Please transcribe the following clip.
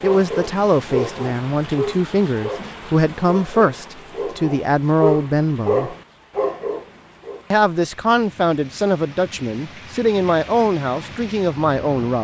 It was the tallow-faced man wanting 2 fingers who had come first to the Admiral Benbow. I have this confounded son of a Dutchman sitting in my own house drinking of my own rum.